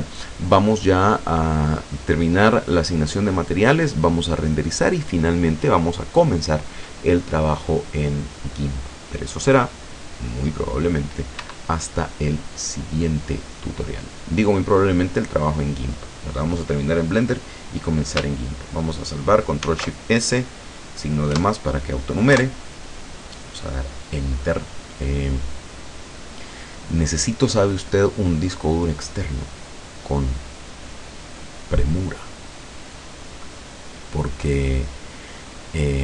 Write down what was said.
Vamos ya a terminar la asignación de materiales, vamos a renderizar y finalmente vamos a comenzar el trabajo en GIMP. Pero eso será muy probablemente hasta el siguiente tutorial. Digo muy probablemente el trabajo en GIMP, ¿verdad? Vamos a terminar en Blender y comenzar en GIMP. Vamos a salvar, Control Shift S, signo de más para que autonumere. Vamos a dar Enter. Necesito, sabe usted, un disco duro externo con premura, porque